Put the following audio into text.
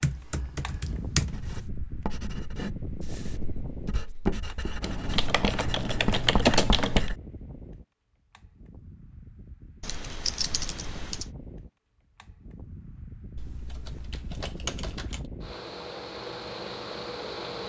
(no speech)